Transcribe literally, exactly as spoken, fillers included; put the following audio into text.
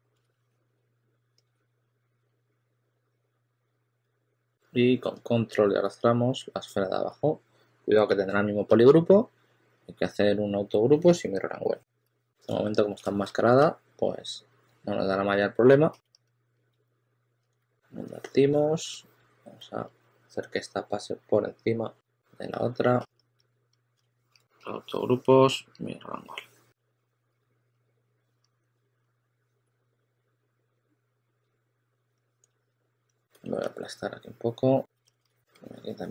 Y con control y arrastramos la esfera de abajo. Cuidado que tendrá el mismo poligrupo. Hay que hacer un autogrupo sin mirror and weld. De momento, como está enmascarada, pues no nos dará mayor problema. Invertimos. Vamos a hacer que esta pase por encima de la otra. Autogrupos, mirror and weld. Lo voy a aplastar aquí un poco. Aquí